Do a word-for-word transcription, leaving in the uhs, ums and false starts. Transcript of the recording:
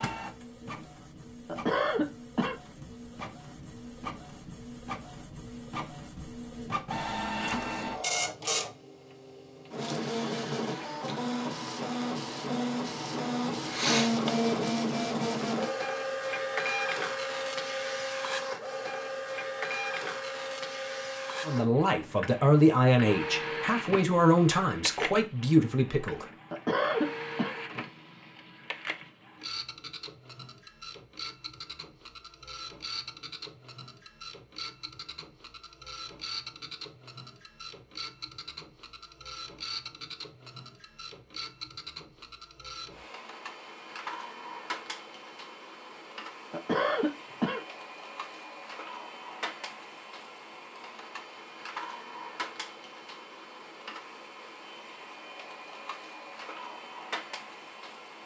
The life of the early Iron Age, halfway to our own times, quite beautifully pickled.